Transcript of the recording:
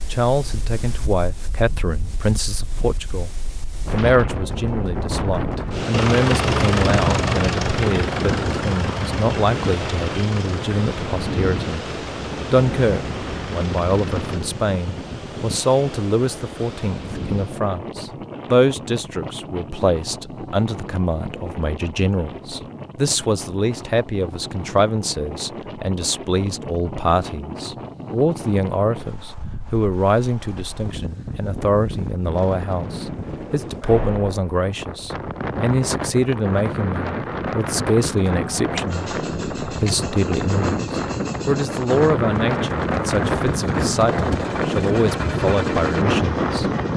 Charles had taken to wife Catherine, Princess of Portugal. The marriage was generally disliked, and the murmurs became loud when it appeared that the king was not likely to have any legitimate posterity. Dunkirk, won by Oliver from Spain, was sold to Louis XIV, King of France. Those districts were placed under the command of major generals. This was the least happy of his contrivances and displeased all parties. Towards the young orators, who were rising to distinction and authority in the lower house, his deportment was ungracious, and he succeeded in making them, with scarcely an exception, his deadly enemies. For it is the law of our nature that such fits of excitement shall always be followed by remissions.